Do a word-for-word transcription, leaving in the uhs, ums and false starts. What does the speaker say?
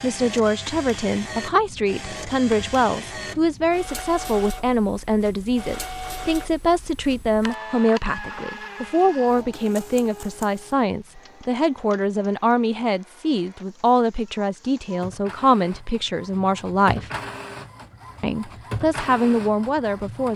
Mister George Treverton of High Street, Tunbridge Wells, who is very successful with animals and their diseases, thinks it best to treat them homeopathically. Before war became a thing of precise science, the headquarters of an army head seethed with all the picturesque details so common to pictures of martial life, thus having the warm weather before